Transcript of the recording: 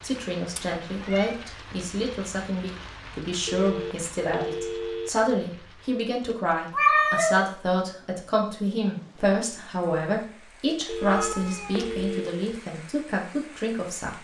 Citrinus gently waved his little sucking beak to be sure he still had it. Suddenly, he began to cry. A sad thought had come to him. First, however, each thrust his beak into the leaf and took a good drink of sap.